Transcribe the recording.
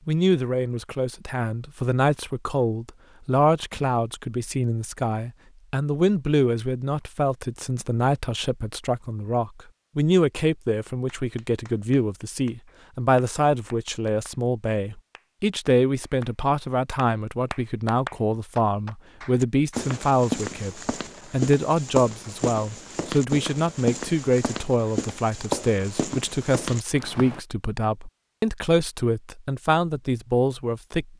We knew the rain was close at hand, for the nights were cold, large clouds could be seen in the sky, and the wind blew as we had not felt it since the night our ship had struck on the rock. We knew a cape there from which we could get a good view of the sea, and by the side of which lay a small bay. Each day we spent a part of our time at what we could now call the farm, where the beasts and fowls were kept, and did odd jobs as well, so that we should not make too great a toil of the flight of stairs, which took us some 6 weeks to put up. We went close to it, and found that these balls were of thick